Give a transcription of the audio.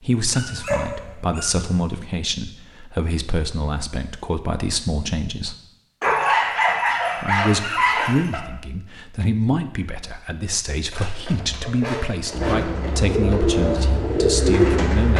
He was satisfied by the subtle modification of his personal aspect caused by these small changes. I was really thinking that it might be better at this stage for heat to be replaced by taking the opportunity to steal from no